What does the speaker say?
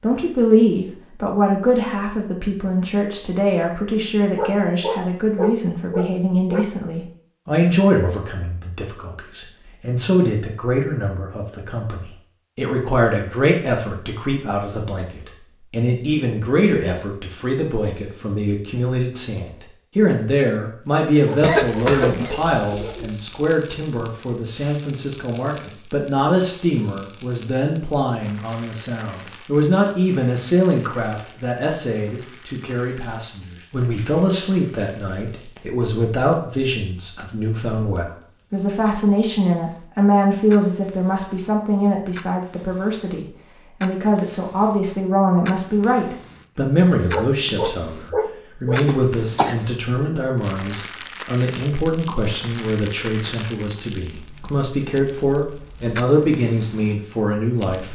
Don't you believe but what a good half of the people in church today are pretty sure that Garish had a good reason for behaving indecently. I enjoyed overcoming the difficulties, and so did the greater number of the company. It required a great effort to creep out of the blanket, and an even greater effort to free the blanket from the accumulated sand. Here and there might be a vessel loaded with piles and square timber for the San Francisco market, but not a steamer was then plying on the Sound. There was not even a sailing craft that essayed to carry passengers. When we fell asleep that night, it was without visions of newfound wealth. There's a fascination in it. A man feels as if there must be something in it besides the perversity, and because it's so obviously wrong, it must be right. The memory of those ships, however, remained with us and determined our minds on the important question where the trade center was to be, must be cared for, and other beginnings made for a new life